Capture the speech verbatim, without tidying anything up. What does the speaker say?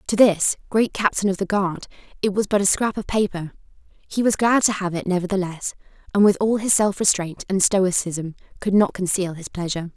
To this great captain of the guard it was but a scrap of paper. He was glad to have it nevertheless, and with all his self-restraint and stoicism could not conceal his pleasure.